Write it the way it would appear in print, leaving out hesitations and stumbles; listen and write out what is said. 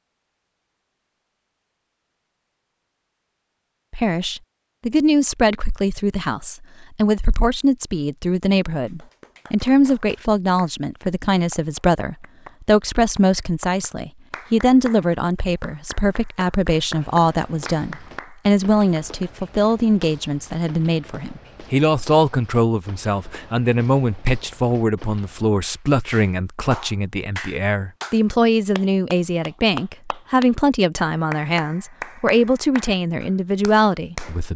Parrish, the good news spread quickly through the house, and with proportionate speed through the neighborhood, in terms of grateful acknowledgment for the kindness of his brother, though expressed most concisely. He then delivered on paper his perfect approbation of all that was done, and his willingness to fulfill the engagements that had been made for him. He lost all control of himself, and in a moment pitched forward upon the floor, spluttering and clutching at the empty air. The employees of the New Asiatic Bank, having plenty of time on their hands, were able to retain their individuality. With a